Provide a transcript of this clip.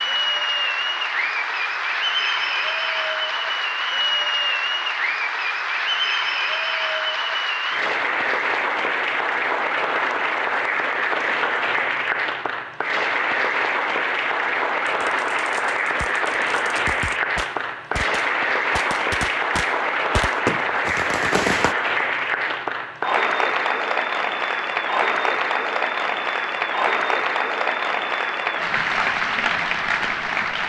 (no speech)